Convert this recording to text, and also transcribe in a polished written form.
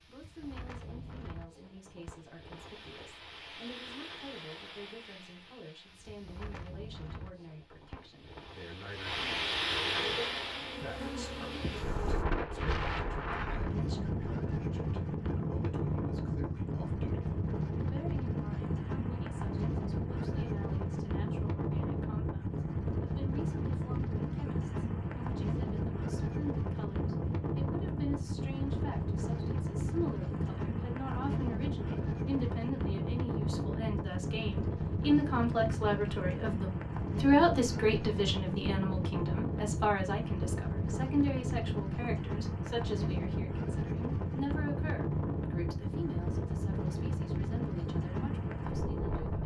Both the males and females in these cases are conspicuous, and it is not credible that their difference in color should stand in any relation to ordinary protection. They are neither facts are is going to be rather agent, and a moment when he was clearly off-duty. Bearing in mind how many substances closely analogous to natural organic compounds have been recently formed by chemists, and which exhibit the most splendid colors, it would have been a strange fact if substances similarly colored had not often originated, independently of any useful end thus gained, in the complex laboratory of the Throughout this great division of the animal kingdom, as far as I can discover, secondary sexual characters, such as we are here considering, never occur. Groups of females of the several species resemble each other much more closely than do the